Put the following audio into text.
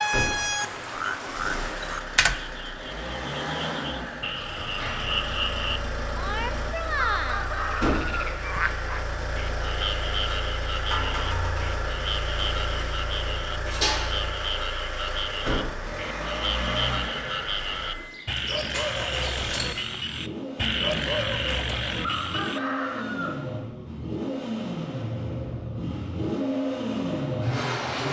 (no speech)